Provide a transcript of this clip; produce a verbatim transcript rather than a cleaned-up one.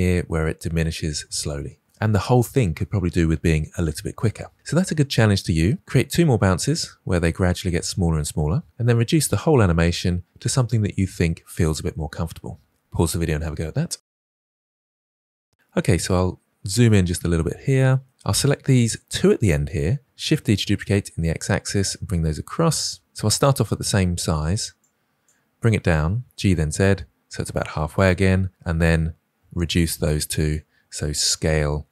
here where it diminishes slowly. And the whole thing could probably do with being a little bit quicker. So that's a good challenge to you. Create two more bounces where they gradually get smaller and smaller, and then reduce the whole animation to something that you think feels a bit more comfortable. Pause the video and have a go at that. Okay, so I'll zoom in just a little bit here. I'll select these two at the end here, Shift D to duplicate in the X-axis and bring those across. So I'll start off at the same size, bring it down, G then Z, so it's about halfway again, and then reduce those two, so scale